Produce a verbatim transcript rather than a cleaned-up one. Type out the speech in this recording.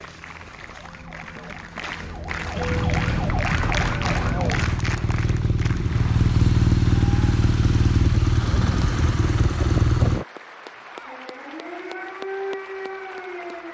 (no speech)